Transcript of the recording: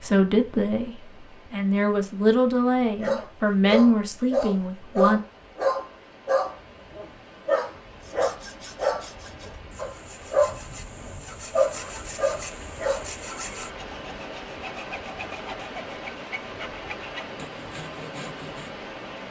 So did they, and there was little delay, for men were sleeping with one.